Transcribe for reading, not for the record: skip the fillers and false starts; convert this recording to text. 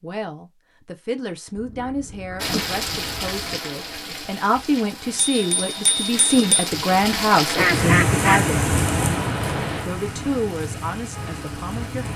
Well, the fiddler smoothed down his hair and brushed his clothes a bit, and off he went to see what was to be seen at the grand house of King Tiger. The two were as honest as the palm of your